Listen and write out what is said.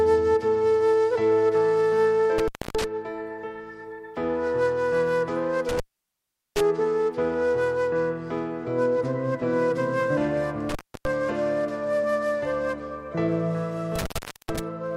(no speech)